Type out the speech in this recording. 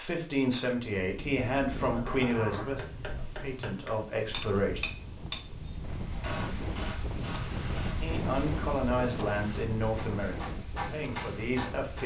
1578, he had from Queen Elizabeth a patent of exploration. He uncolonized lands in North America, paying for these a fee.